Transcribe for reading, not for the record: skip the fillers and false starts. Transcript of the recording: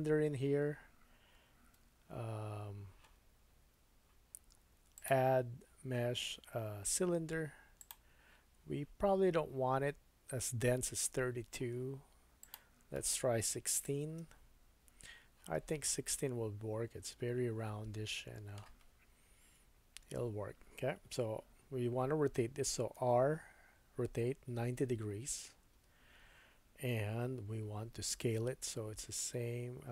in here, add mesh cylinder. We probably don't want it as dense as 32. Let's try 16. I think 16 will work. It's very roundish and it'll work. Okay, so we want to rotate this, so R, rotate 90 degrees, and we want to scale it so it's the same